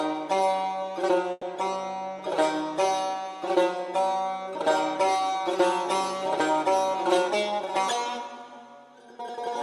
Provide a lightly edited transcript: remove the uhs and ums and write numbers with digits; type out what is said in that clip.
(no speech)